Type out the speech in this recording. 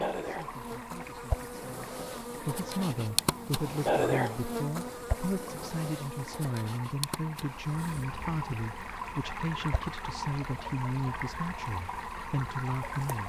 Out of there. With its mother, who had looked at her before, both subsided into a smile and then fell to joining it heartily, which occasioned Kit to say that he knew it was natural, and to laugh the more.